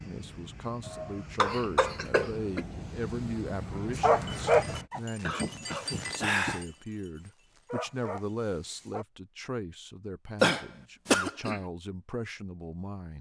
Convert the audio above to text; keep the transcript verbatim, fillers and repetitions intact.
This was constantly traversed by vague, ever-new apparitions, vanishing as soon as they appeared, which nevertheless left a trace of their passage on the child's impressionable mind.